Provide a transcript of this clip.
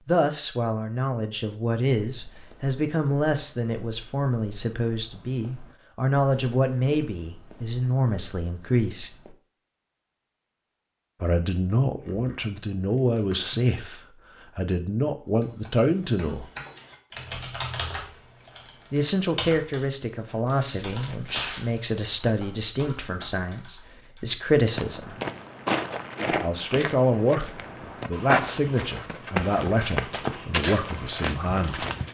Thus, while our knowledge of what is has become less than it was formerly supposed to be, our knowledge of what may be is enormously increased. But I did not want him to know I was safe. I did not want the town to know. The essential characteristic of philosophy, which makes it a study distinct from science, is criticism. I'll stake all I'm worth that signature and that letter are the work of the same hand.